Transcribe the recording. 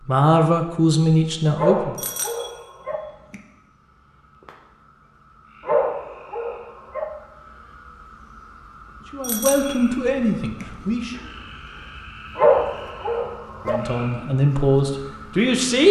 Marva Kuzminichna opened. You are welcome to anything. Wish. Went on and then paused. Do you see?